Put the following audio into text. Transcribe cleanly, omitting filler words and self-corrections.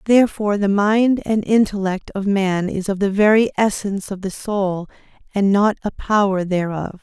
Therefore, the mind and intellect of man is of the very essence of the soul, and not a power thereof.